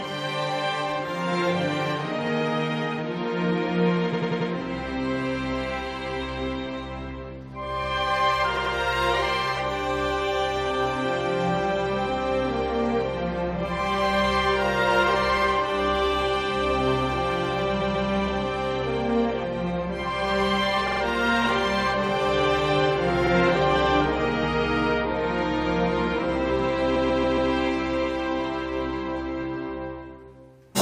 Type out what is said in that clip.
(no speech)